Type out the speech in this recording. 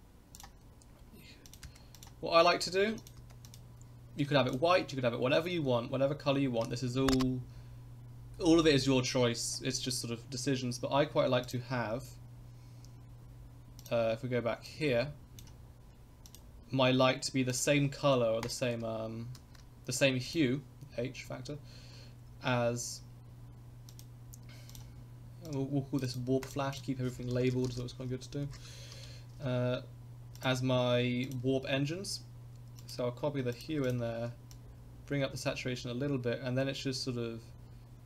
What I like to do, you could have it white, you could have it whatever you want, whatever colour you want. This is all of it is your choice. It's just sort of decisions. But I quite like to have, if we go back here, my light to be the same colour or the same hue, H factor, as, we'll call this warp flash to keep everything labelled, so it's quite good to do, as my warp engines. So I'll copy the hue in there, bring up the saturation a little bit, and then it's just sort of